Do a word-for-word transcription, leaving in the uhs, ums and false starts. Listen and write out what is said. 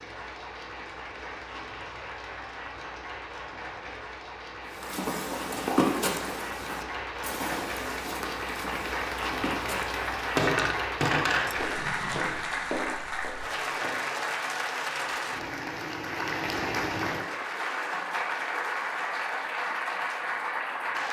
(no speech)